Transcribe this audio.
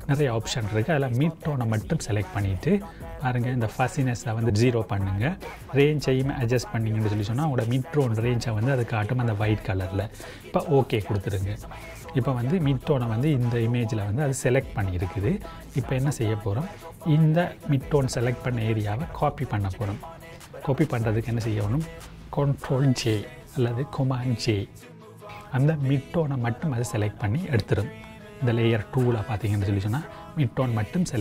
நிறைய ஆப்ஷன் இருக்குது. அதில் மிட் டோனை மட்டும் செலக்ட் பண்ணிவிட்டு பாருங்கள், இந்த ஃபஸினஸை வந்து 0 பண்ணுங்கள். ரேஞ்சையும் அட்ஜஸ்ட் பண்ணிங்கன்னு சொல்லி சொன்னால் உங்களோட மிட் டோன் ரேஞ்சை வந்து அது காட்டும் அந்த ஒயிட் கலரில். இப்போ ஓகே கொடுத்துருங்க. இப்போ வந்து மிட் டோனை வந்து இந்த இமேஜில் வந்து அது செலக்ட் பண்ணியிருக்குது. இப்போ என்ன செய்ய போகிறோம், இந்த மிட் டோன் செலக்ட் பண்ண ஏரியாவை காப்பி பண்ண போகிறோம். காப்பி பண்ணுறதுக்கு என்ன செய்யணும், Ctrl+J அல்லது Command+J. அந்த மிட் டோனை மட்டும் அதை செலக்ட் பண்ணி எடுத்துடும். இந்த லேயர் 2ல் பார்த்தீங்கன்னு சொல்லி சொன்னால் மிட் டோன் மட்டும்